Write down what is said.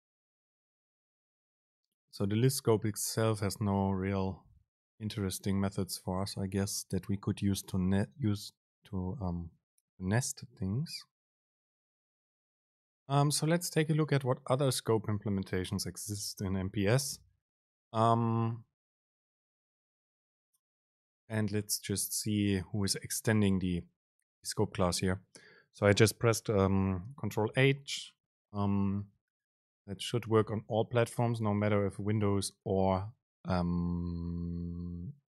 So the list scope itself has no real interesting methods for us, I guess, that we could use to nest things. So let's take a look at what other scope implementations exist in MPS. And let's just see who is extending the scope class here. So I just pressed Control-H. That should work on all platforms, no matter if Windows or